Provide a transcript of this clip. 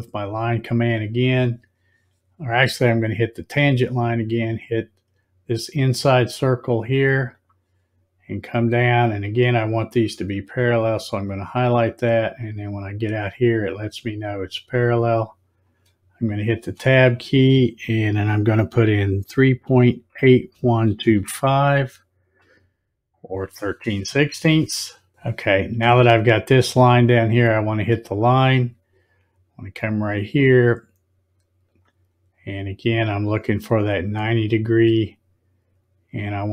with my line command again, or actually I'm going to hit the tangent line again, hit this inside circle here and come down. And again, I want these to be parallel, so I'm going to highlight that. And then when I get out here, it lets me know it's parallel. I'm going to hit the tab key, and then I'm going to put in 3.8125 or 13/16. Okay, now that I've got this line down here, I want to hit the line. I want to come right here. And again, I'm looking for that 90 degree, and I